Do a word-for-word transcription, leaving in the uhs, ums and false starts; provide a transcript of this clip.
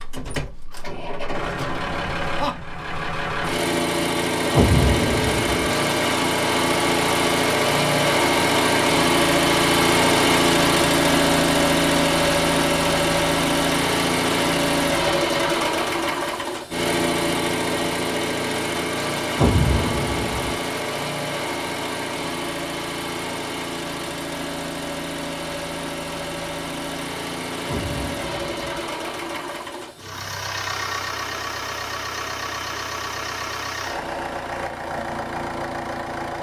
(no speech)